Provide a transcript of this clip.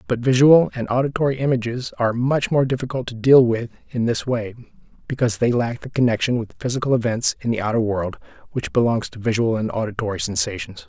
but visual and auditory images are much more difficult to deal with in this way because they lack the connection with physical events in the outer world, which belongs to visual and auditory sensations.